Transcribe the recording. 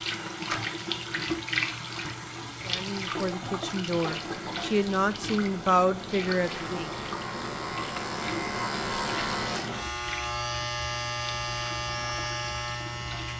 Standing before the kitchen door, she had not seen the bowed figure at the gate.